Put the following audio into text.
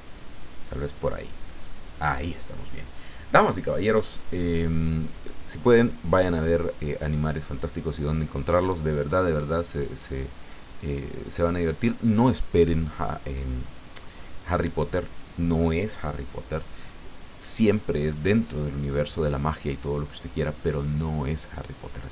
Tal vez por ahí. Ahí estamos bien. Damas y caballeros, si pueden, vayan a ver Animales Fantásticos y dónde encontrarlos. De verdad se van a divertir. No esperen Harry Potter. No es Harry Potter. Siempre es dentro del universo de la magia y todo lo que usted quiera, pero no es Harry Potter.